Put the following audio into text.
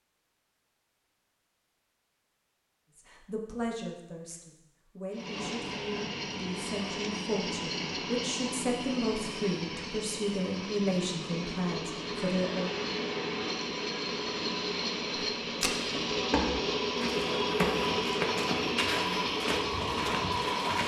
The pleasure-thirsty, when it should feel the essential fortune, which should set them both free to pursue their relations and plans for their own.